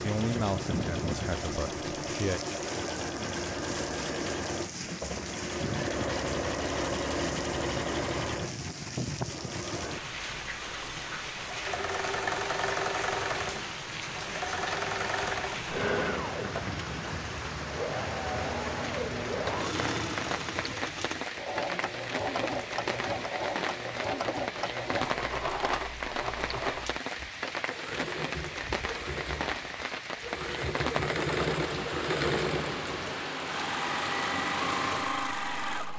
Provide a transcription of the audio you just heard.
The only mouse in here knows how to work. Shit.